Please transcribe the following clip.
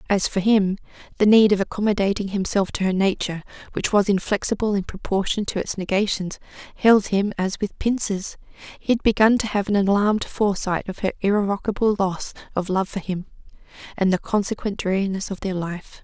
As for him, the need of accommodating himself to her nature, which was inflexible in proportion to its negations, held him as with pincers. He had begun to have an alarmed foresight of her irrevocable loss of love for him, and the consequent dreariness of their life.